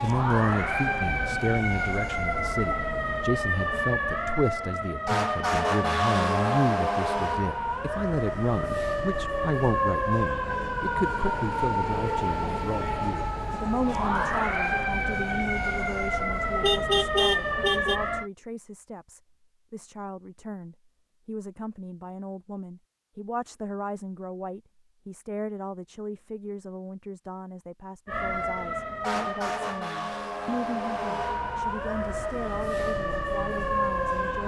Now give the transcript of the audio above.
The men were on their feet now, staring in the direction of the city. Jason had felt the twist as the attack had been driven home and knew that this was it. If I let it run, which I won't right now, it could quickly fill the drive chamber with raw fuel. The moment when the traveler, after the inward deliberation which we have just described, resolved to retrace his steps, this child returned. He was accompanied by an old woman. He watched the horizon grow white. He stared at all the chilly figures of a winter's dawn as they passed before his eyes, without saying. Moving her head, she began to stare all about her with wide open eyes and